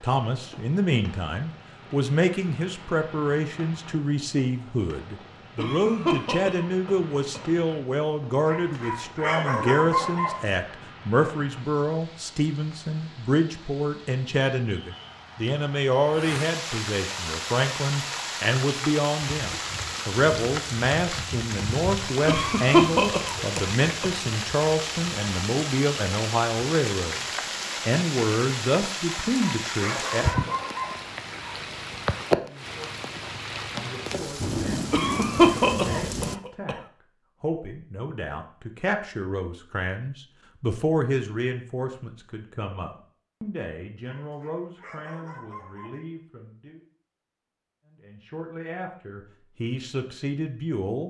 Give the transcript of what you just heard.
Thomas, in the meantime, was making his preparations to receive Hood. The road to Chattanooga was still well guarded with strong garrisons at Murfreesboro, Stevenson, Bridgeport, and Chattanooga. The enemy already had possession of Franklin and was beyond them. The rebels massed in the northwest angle of the Memphis and Charleston and the Mobile and Ohio Railroad, and were thus between the troops at attack, hoping, no doubt, to capture Rosecrans before his reinforcements could come up. One day, General Rosecrans was relieved from duty, and shortly after, he succeeded Buell